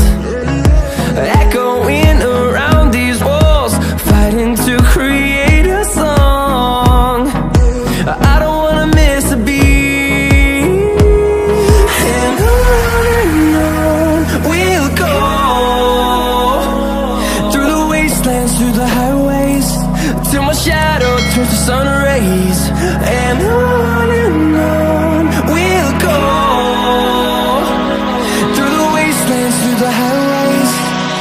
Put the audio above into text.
echoing around these walls, fighting to create a song. I don't wanna miss a beat. And on we'll go, through the wastelands, through the highways, till my shadow turns to sun rays. And on we'll go, through the wastelands, through the highways.